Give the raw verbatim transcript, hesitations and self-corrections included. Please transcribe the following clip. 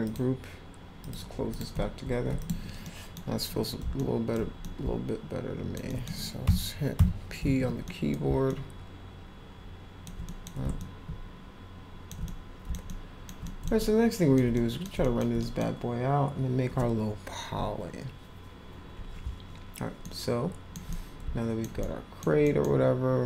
group. Let's close this back together. That feels a little better, a little bit better to me. So let's hit P on the keyboard. All right, so the next thing we're gonna do is we're gonna try to render this bad boy out and then make our little poly. All right, so now that we've got our crate or whatever,